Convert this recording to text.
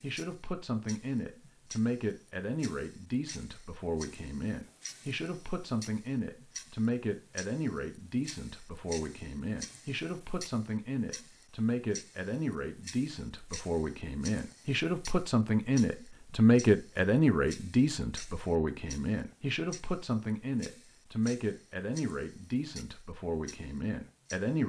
He should have put something in it to make it, at any rate, decent before we came in. He should have put something in it to make it, at any rate, decent before we came in. He should have put something in it to make it, at any rate, decent before we came in. He should have put something in it to make it, at any rate, decent before we came in. He should have put something in it to make it, at any rate, decent before we came in. At any